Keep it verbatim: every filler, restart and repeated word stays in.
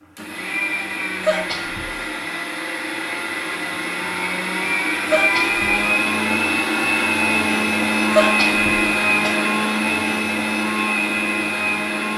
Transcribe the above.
(no speech)